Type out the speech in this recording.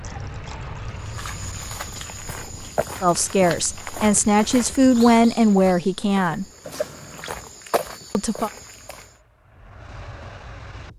Scarce and snatch his food when and where he can.